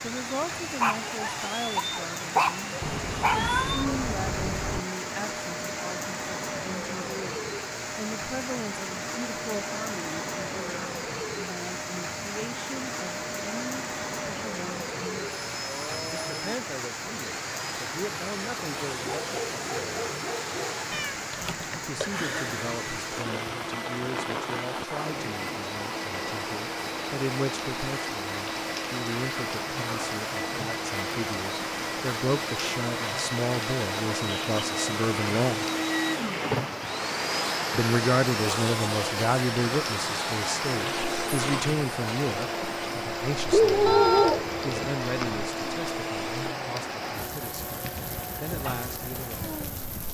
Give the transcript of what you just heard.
The result is a natural style of gardening, seen rather in the absence of artificial incongruity, and the prevalence of beautiful harmony in order than in the creation of any special ones in use. Mr. Panther was hungry, but he had found nothing for his breakfast. He proceeded to develop his plan to ears which would have tried to make his work more temple, but in which perpetually, through the intricate concert of facts and figures, there broke the shut of a small boy racing across a suburban lawn. Been regarded as one of the most valuable witnesses for his state, his return from Europe, and anxiously his unreadiness to testify how hostile he could expect, then at last, with a